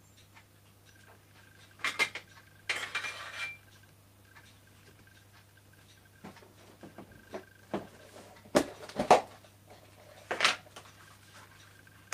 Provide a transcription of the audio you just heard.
(no speech)